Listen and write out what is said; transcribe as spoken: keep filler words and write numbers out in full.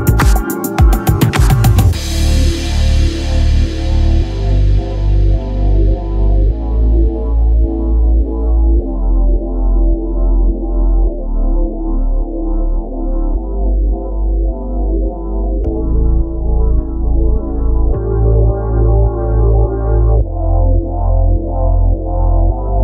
(no speech)